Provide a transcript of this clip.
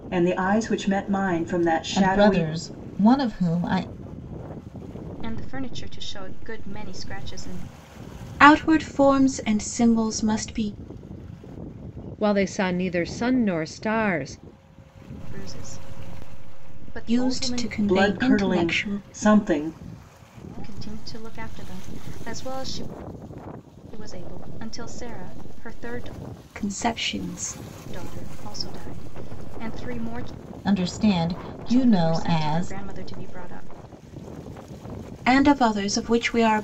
and the eyes which met mine from that shadowy... And brothers, one of whom I... And the furniture to show a good many scratches and... Outward forms and symbols must be... While they saw neither sun nor stars. Bruises. But used to convey intellectual... Something. Continued to look after them, as well as she was able, until Sarah, her third Conception's daughter, also died, and 3 more... Understand, you know as... grandmother to be brought up. And of others of which we are